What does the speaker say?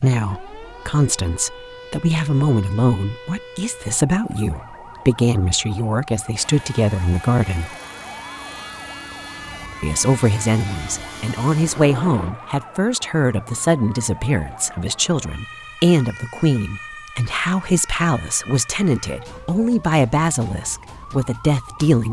Now, Constance, that we have a moment alone, what is this about you? Began Mr. York as they stood together in the garden. Over his enemies, and on his way home had first heard of the sudden disappearance of his children and of the Queen, and how his palace was tenanted only by a basilisk with a death-dealing